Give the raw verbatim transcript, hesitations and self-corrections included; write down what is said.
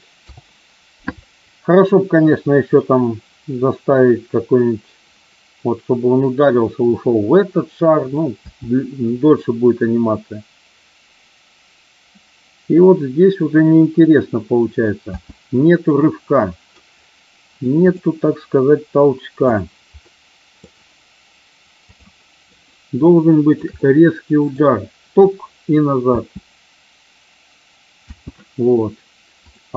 Хорошо бы, конечно, еще там заставить какой-нибудь, вот чтобы он ударился, ушел в этот шар, ну, дольше будет анимация. И вот здесь уже неинтересно получается. Нету рывка. Нету, так сказать, толчка. Должен быть резкий удар. Ток и назад. Вот.